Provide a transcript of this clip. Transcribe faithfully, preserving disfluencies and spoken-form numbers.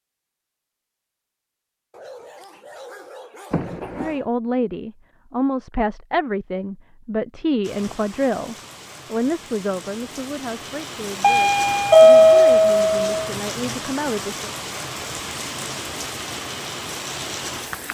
Very old lady, almost past everything but tea and quadrille. When this was over, Mister Woodhouse gratefully observed that he was very hungry, Mister Knightley, to come out of the